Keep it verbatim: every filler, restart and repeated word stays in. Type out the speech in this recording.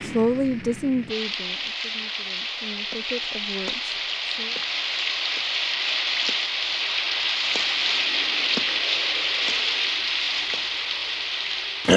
slowly disengaging a significant from the thicket of words. So